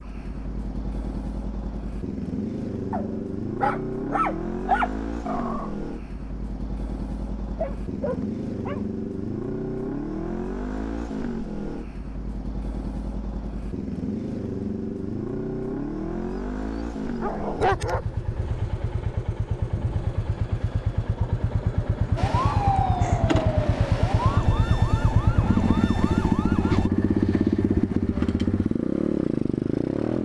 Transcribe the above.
(no speech)